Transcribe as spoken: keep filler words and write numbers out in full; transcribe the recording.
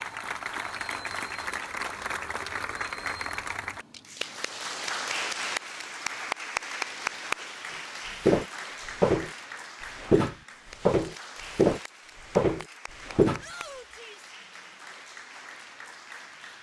(no speech)